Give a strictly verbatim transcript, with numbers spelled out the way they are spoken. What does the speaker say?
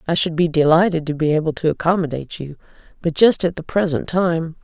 I should be delighted to be able to accommodate you, but just at the present time